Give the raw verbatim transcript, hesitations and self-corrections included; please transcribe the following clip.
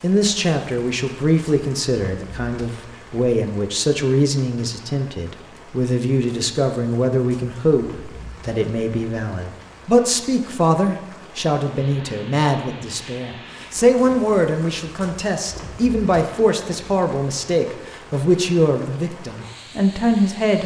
In this chapter, we shall briefly consider the kind of way in which such reasoning is attempted, with a view to discovering whether we can hope that it may be valid. "But speak, father," shouted Benito, mad with despair. "Say one word, and we shall contest, even by force, this horrible mistake of which you are the victim." And turned his head